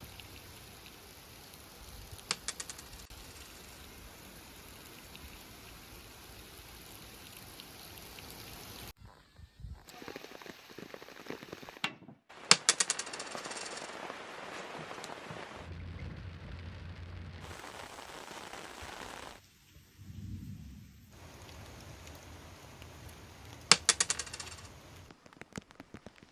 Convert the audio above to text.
(no speech)